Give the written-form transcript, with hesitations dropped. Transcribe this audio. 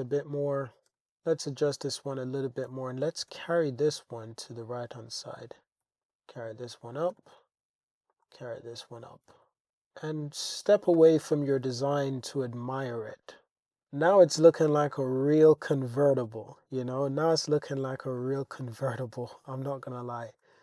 a bit more. Let's adjust this one a little bit more, and let's carry this one to the right hand side. Carry this one up, carry this one up, and step away from your design to admire it. Now it's looking like a real convertible, you know, now it's looking like a real convertible, I'm not gonna lie.